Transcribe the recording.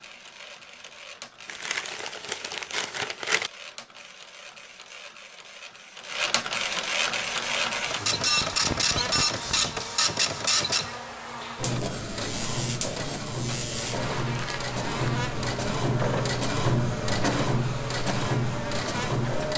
(no speech)